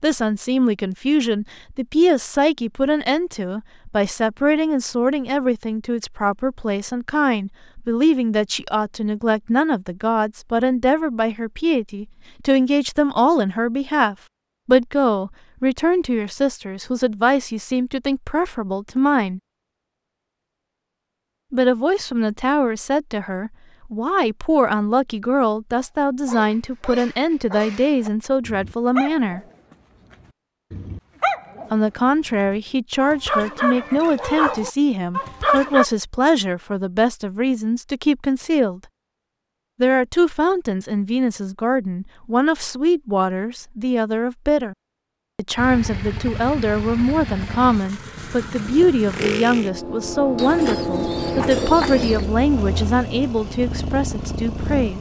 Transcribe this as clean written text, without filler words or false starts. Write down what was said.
This unseemly confusion the pious Psyche put an end to by separating and sorting everything to its proper place and kind, believing that she ought to neglect none of the gods, but endeavor by her piety to engage them all in her behalf. But go, return to your sisters, whose advice you seem to think preferable to mine." But a voice from the tower said to her, "Why, poor unlucky girl, dost thou design to put an end to thy days in so dreadful a manner?" On the contrary, he charged her to make no attempt to see him, for it was his pleasure, for the best of reasons, to keep concealed. There are 2 fountains in Venus's garden, one of sweet waters, the other of bitter. The charms of the 2 elder were more than common, but the beauty of the youngest was so wonderful that the poverty of language is unable to express its due praise.